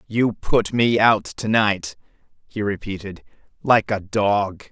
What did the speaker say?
"You put me out tonight," he repeated, "like a dog."